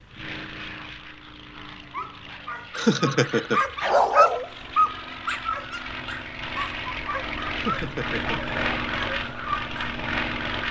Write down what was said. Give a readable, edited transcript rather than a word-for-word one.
(no speech)